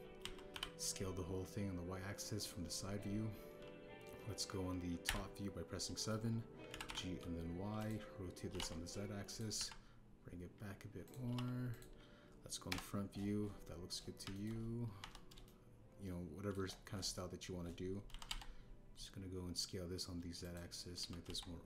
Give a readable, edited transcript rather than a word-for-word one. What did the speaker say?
Scale the whole thing on the y-axis from the side view. Let's go on the top view by pressing 7, G and then Y. Rotate this on the z-axis. Bring it back a bit more. Let's go on the front view, if that looks good to you. You know, whatever kind of style that you want to do. Just gonna go and scale this on the z-axis, make this more